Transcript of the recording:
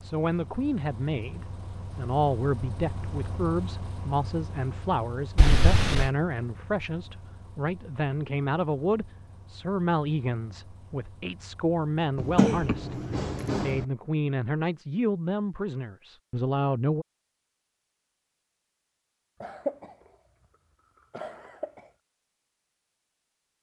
So when the queen had made, and all were bedecked with herbs, mosses, and flowers, in the best manner and freshest, right then came out of a wood Sir Maleagans, with 80 men well harnessed, bade the queen and her knights yield them prisoners. It was allowed no